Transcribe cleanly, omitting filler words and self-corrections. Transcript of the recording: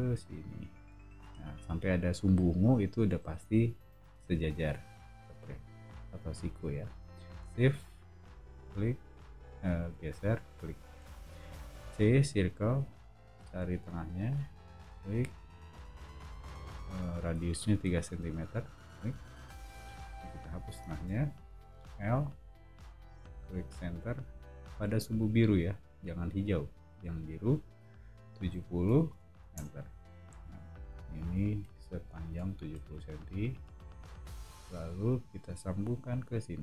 ke sini. Nah, sampai ada sumbu ungu itu udah pasti sejajar atau siku ya. Shift, klik, geser, klik. C, circle, cari tengahnya, klik. Radiusnya 3 cm, klik. Kita hapus tengahnya. L, klik center pada sumbu biru ya, jangan hijau, yang biru. 70, enter. Nah, ini sepanjang 70 cm. Lalu kita sambungkan ke sini.